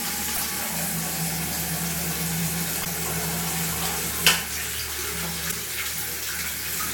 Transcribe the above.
(no speech)